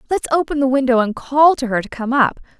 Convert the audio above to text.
Let's open the window and call to her to come up,